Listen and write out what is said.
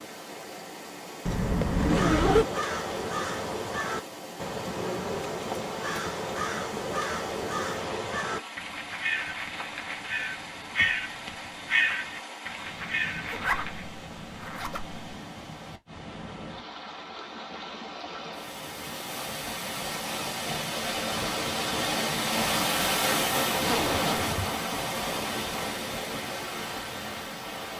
(no speech)